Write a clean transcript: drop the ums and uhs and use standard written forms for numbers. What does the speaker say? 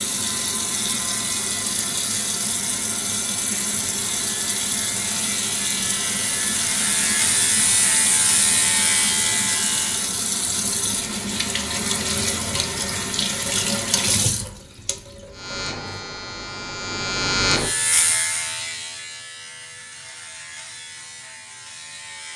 (no speech)